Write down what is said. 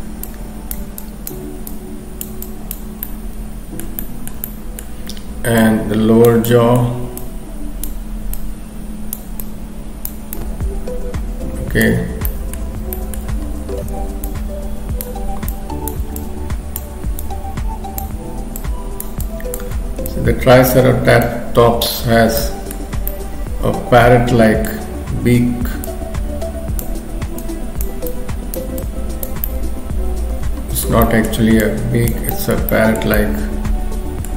and the lower jaw. Okay. So the Triceratops has a parrot-like beak. It's not actually a beak, it's a parrot-like